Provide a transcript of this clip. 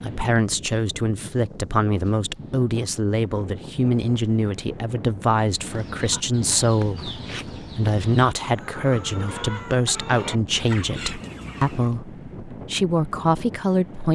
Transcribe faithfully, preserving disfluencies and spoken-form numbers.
My parents chose to inflict upon me the most odious label that human ingenuity ever devised for a Christian soul, and I have not had courage enough to burst out and change it. Apple. She wore coffee-colored pointed